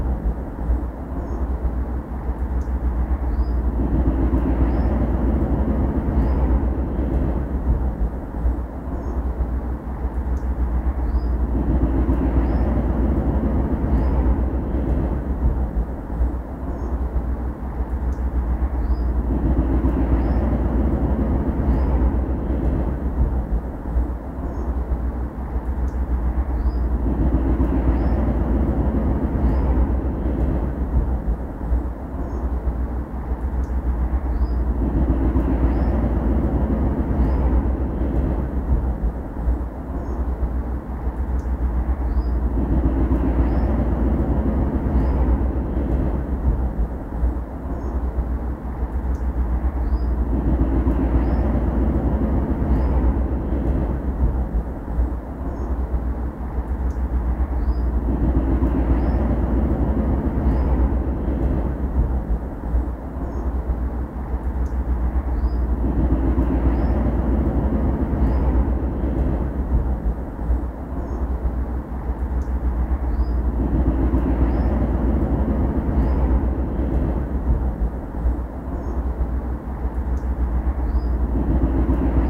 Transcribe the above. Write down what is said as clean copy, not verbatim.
(no speech)